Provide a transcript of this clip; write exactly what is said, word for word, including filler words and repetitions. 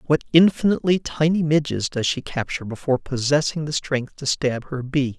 What infinitely tiny midges does she capture before possessing the strength to stab her bee?